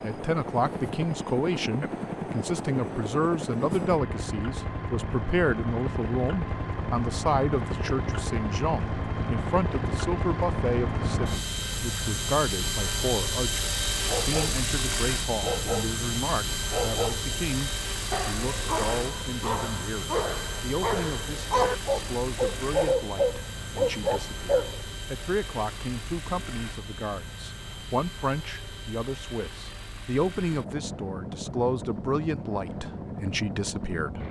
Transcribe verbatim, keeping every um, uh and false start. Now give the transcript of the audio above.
At ten o'clock, the King's Collation, consisting of preserves and other delicacies, was prepared in the Little Rome on the side of the Church of Saint Jean, in front of the silver buffet of the city, which was guarded by four archers. The King entered the great hall, and it was remarked that, like the King, he looked dull and even weary. The opening of this hall disclosed a brilliant light, and she disappeared. At three o'clock came two companies of the guards, one French, the other Swiss. The opening of this door disclosed a brilliant light, and she disappeared.